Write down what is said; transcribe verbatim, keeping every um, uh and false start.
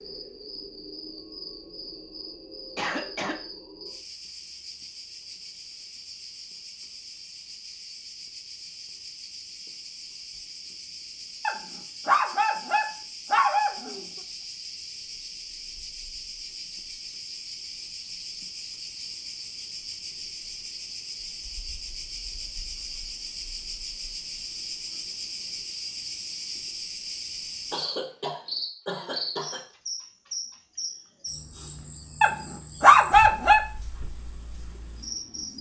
(no speech)